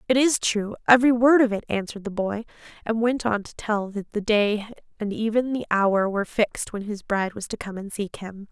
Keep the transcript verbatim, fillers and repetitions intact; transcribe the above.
"It is true, every word of it," answered the boy, and went on to tell that the day and even the hour were fixed when his bride was to come and seek him.